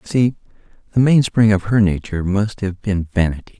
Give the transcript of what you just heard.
See, the mainspring of her nature must have been vanity.